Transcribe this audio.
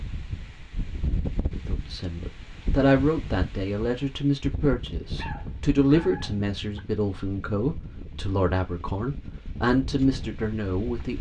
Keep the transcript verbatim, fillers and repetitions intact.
December, that I wrote that day a letter to Mister Burgess, to deliver to Messrs. Biddulph and Co., to Lord Abercorn, and to Mister Durnow, with the